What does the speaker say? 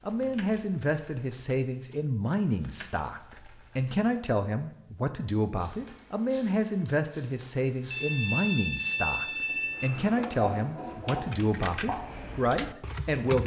A man has invested his savings in mining stock. And can I tell him what to do about it? A man has invested his savings in mining stock. And can I tell him what to do about it? Right? And will